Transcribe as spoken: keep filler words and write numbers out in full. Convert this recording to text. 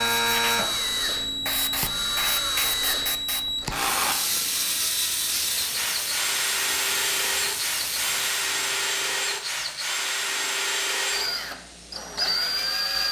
(no speech)